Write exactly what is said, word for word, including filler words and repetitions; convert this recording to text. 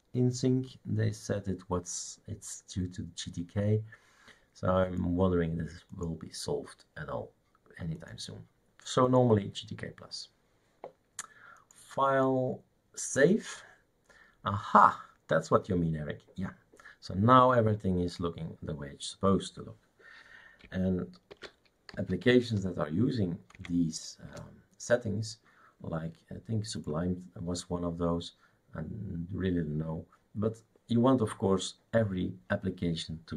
in sync. They said it was it's due to G T K, so I'm wondering if this will be solved at all anytime soon. So normally G T K plus. File save. Aha, that's what you mean, Eric. Yeah. So now everything is looking the way it's supposed to look. And applications that are using these um, settings, like I think Sublime was one of those, and really don't know. But you want, of course, every application to